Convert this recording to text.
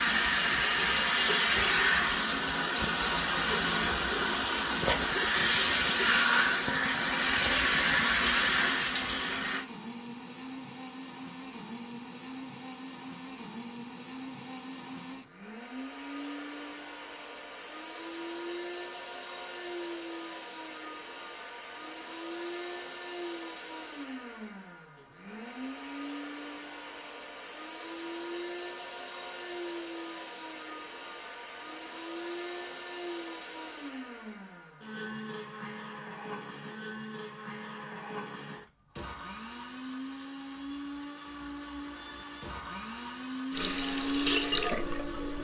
(no speech)